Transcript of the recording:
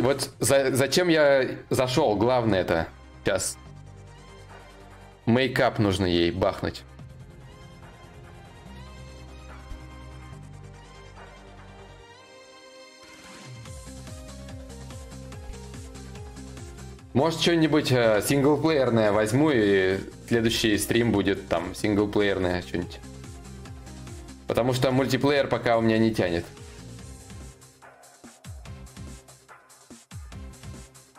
Вот зачем я зашел, главное это. Сейчас. Мейкап нужно ей бахнуть. Может, что-нибудь синглплеерное возьму, и следующий стрим будет там синглплеерное что-нибудь. Потому что мультиплеер пока у меня не тянет.